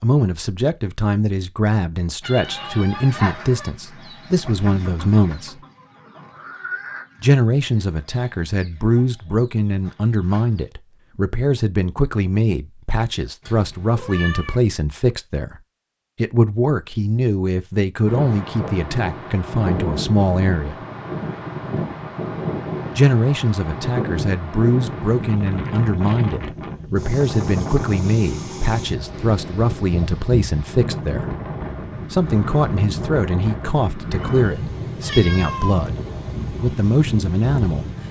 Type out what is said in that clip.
a moment of subjective time that is grabbed and stretched to an infinite distance. This was one of those moments. Generations of attackers had bruised, broken, and undermined it. Repairs had been quickly made, patches thrust roughly into place and fixed there. It would work, he knew, if they could only keep the attack confined to a small area. Generations of attackers had bruised, broken, and undermined it. Repairs had been quickly made, patches thrust roughly into place and fixed there. Something caught in his throat and he coughed to clear it, spitting out blood. With the motions of an animal,